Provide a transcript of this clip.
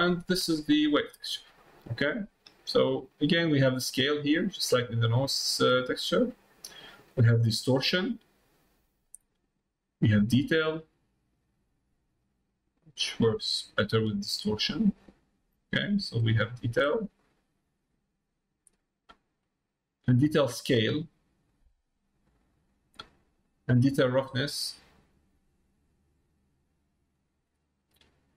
and this is the wave texture. Okay, so again we have the scale here, just like in the nose texture. We have distortion, we have detail, which works better with distortion. Okay, so we have detail and detail scale and detail roughness